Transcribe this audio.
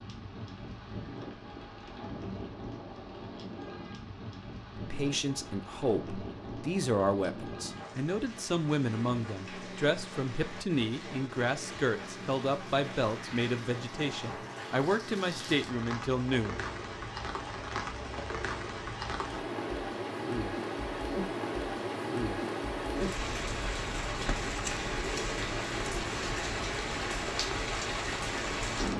Patience and hope. These are our weapons. I noted some women among them, dressed from hip to knee in grass skirts held up by belts made of vegetation. I worked in my stateroom until noon.